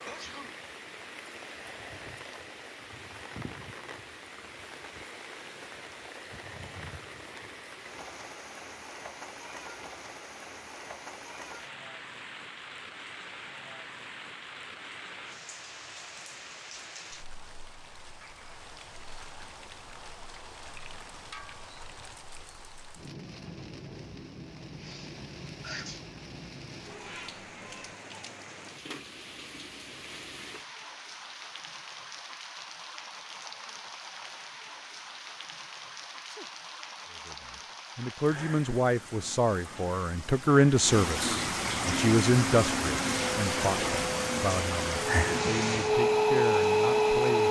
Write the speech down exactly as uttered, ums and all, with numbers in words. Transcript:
And the clergyman's wife was sorry for her and took her into service. And she was industrious and thoughtful about how they may take care and not play